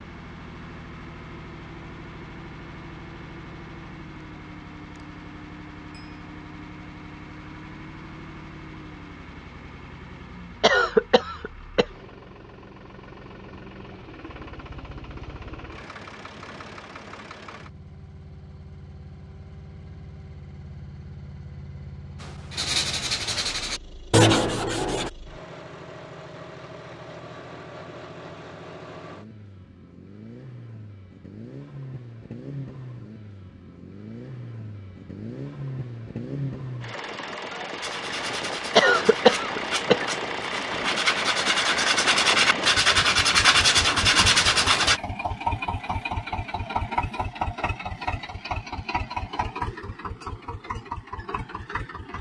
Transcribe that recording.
(no speech)